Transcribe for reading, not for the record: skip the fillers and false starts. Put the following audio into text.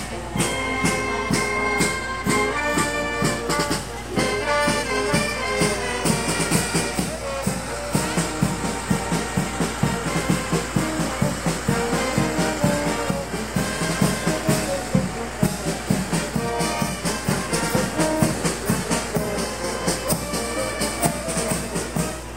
(no speech)